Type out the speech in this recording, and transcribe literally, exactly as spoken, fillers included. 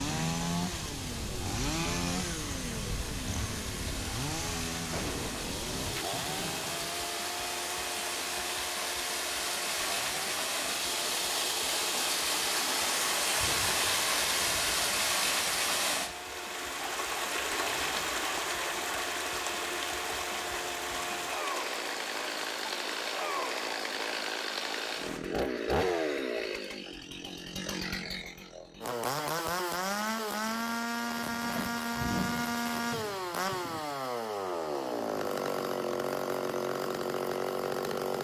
(no speech)